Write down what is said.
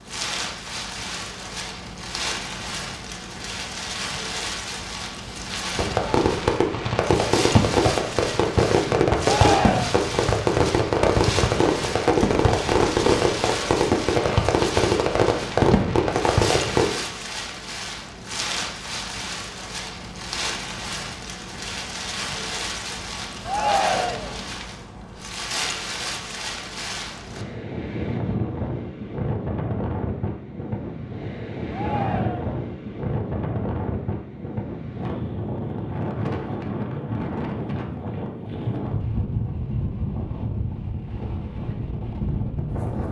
(no speech)